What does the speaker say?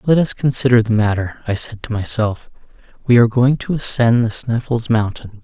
"Let us consider the matter," I said to myself. "We are going to ascend the Sneffels mountain.